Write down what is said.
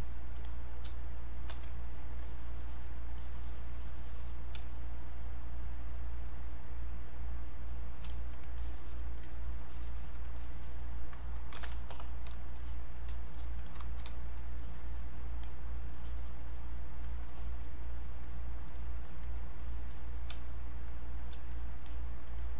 (no speech)